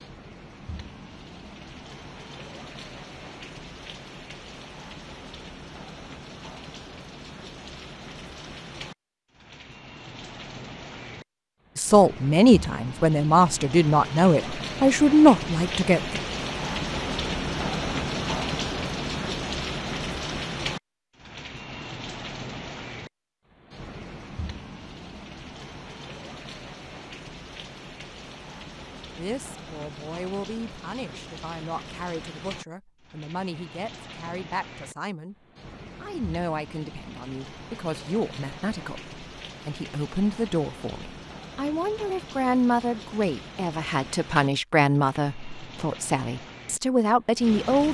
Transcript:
Saw many times when their master did not know it. I should not like to get... This poor boy will be punished if I am not carried to the butcher, and the money he gets carried back to Simon. I know I can depend on you, because you're mathematical. And he opened the door for me. I wonder if Grandmother Great ever had to punish Grandmother, thought Sally, still without letting the old